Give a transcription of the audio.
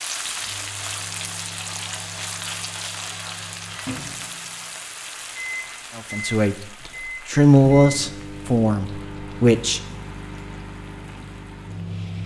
Into a tremulous form, which